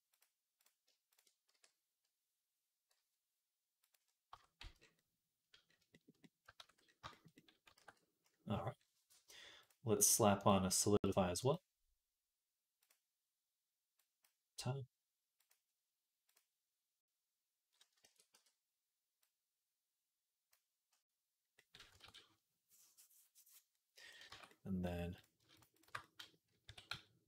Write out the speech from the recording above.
All right, let's slap on a solidify as well. Time. And then